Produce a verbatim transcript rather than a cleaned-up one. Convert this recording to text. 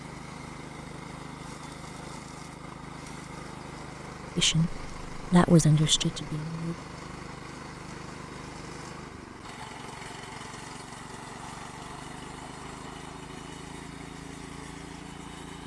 That was understood to be rude.